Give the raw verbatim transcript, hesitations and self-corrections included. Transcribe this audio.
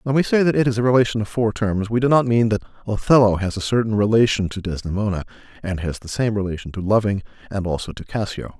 When we say that it is a relation of four terms, we do not mean that Othello has a certain relation to Desdemona, and has the same relation to Loving and also to Cassio.